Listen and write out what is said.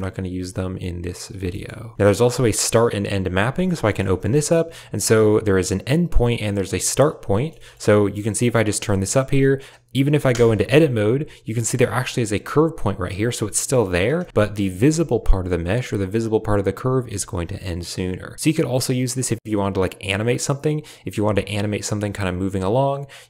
I'm not going to use them in this video. Now there's also a start and end mapping, so I can open this up. And so there is an end point and there's a start point. So you can see if I just turn this up here, even if I go into edit mode, you can see there actually is a curve point right here. So it's still there, but the visible part of the mesh or the visible part of the curve is going to end sooner. So you could also use this if you wanted to like animate something. If you want to animate something kind of moving along,